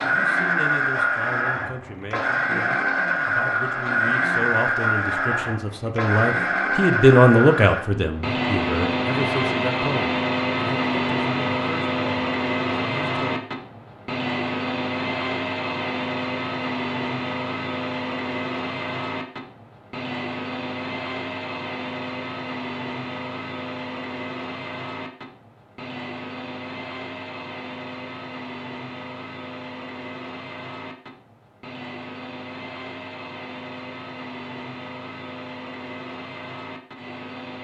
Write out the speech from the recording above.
Have you seen any of those Firewall Country Mansion about which we read so often in descriptions of Southern life? He had been on the lookout for them, he heard, ever since he left home.